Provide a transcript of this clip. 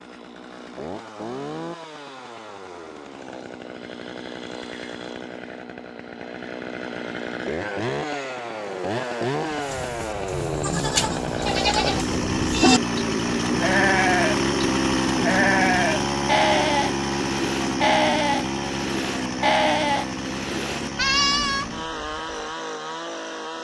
(no speech)